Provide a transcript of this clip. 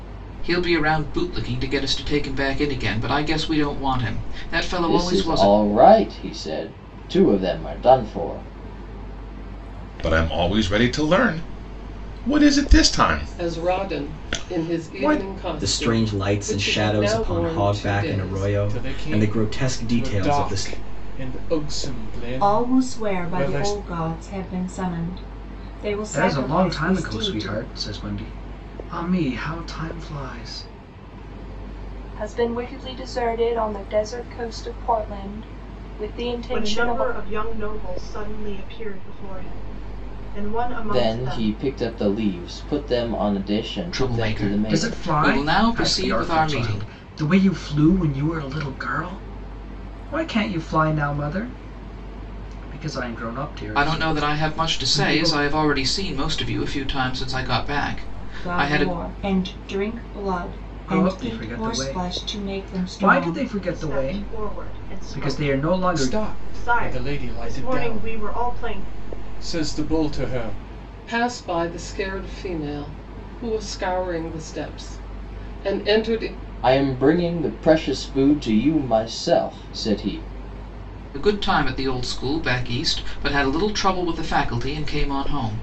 He'll be around bootlicking to get us to take him back in again, but I guess we don't want him. That fellow always was... all right, he said. 2 of them are done for. But I'm always ready to learn. What is it this time? As Rawdon, in his evening costume, the strange lights and shadows upon Hogback and Arroyo, and the grotesque details of this... All who swear by the old gods have been summoned. They will sacrifice. That is a long time ago, sweetheart, says Wendy. Ah me, how time flies. Has been wickedly deserted on the desert coast of Portland, with the intention of... When a number of young nobles suddenly appeared before him, and one amongst them... Then he picked up the leaves, put them on a dish, and took them to the maid. Does it fly? We will now proceed with our meeting. The way you flew when you were a little girl? Why can't you fly now, Mother? Because I am grown up, dear. I don't know that I have much to say, as I have already seen most of you a few times since I got back. I had and drink blood, and eat horseflesh to make them strong. Why did they forget the way? Because they are no longer... Stop! Sire, the lady lies this morning down. We were all playing... Says the bull to her. Passed by the scared female, who was scouring the steps, and entered in... I am bringing the precious food to you myself, said he. A good time at the old school back east, but had a little trouble with the faculty and came on home.